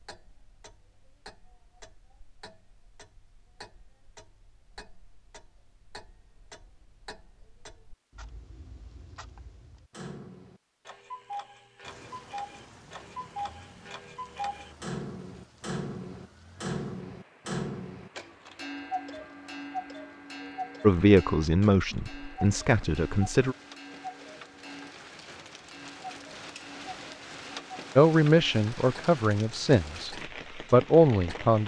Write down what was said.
Of vehicles in motion and scattered a considerable. No remission or covering of sins, but only condemnation.